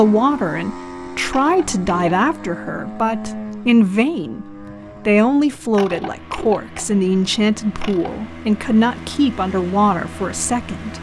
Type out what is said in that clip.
the water and tried to dive after her, but in vain. They only floated like corks in the enchanted pool and could not keep underwater for a second.